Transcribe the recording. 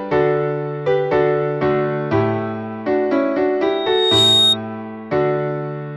(no speech)